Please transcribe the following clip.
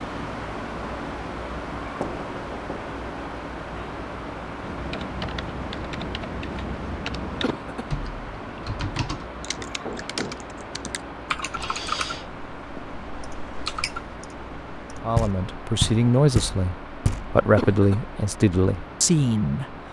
Parliament proceeding noiselessly, but rapidly and steadily. Scene.